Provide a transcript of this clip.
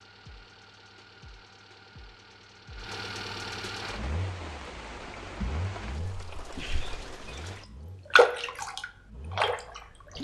(no speech)